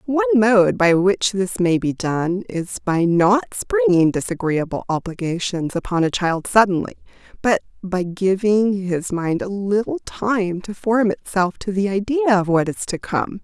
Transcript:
One mode by which this may be done is by not springing disagreeable obligations upon a child suddenly, but by giving his mind a little time to form itself to the idea of what is to come.